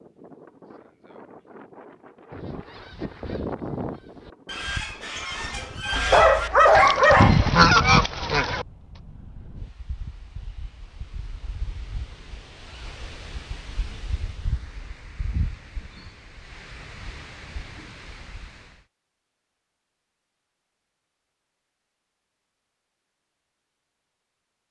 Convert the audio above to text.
(no speech)